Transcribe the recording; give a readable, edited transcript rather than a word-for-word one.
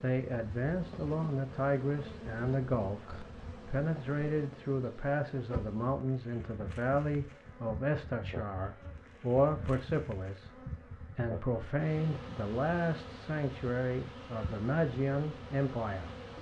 They advanced along the Tigris and the Gulf, penetrated through the passes of the mountains into the valley of Estachar, or Persepolis, and profaned the last sanctuary of the Magian Empire.